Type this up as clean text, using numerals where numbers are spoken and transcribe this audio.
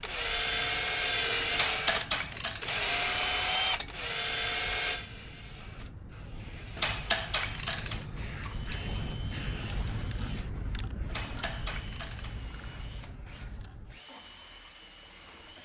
(no speech)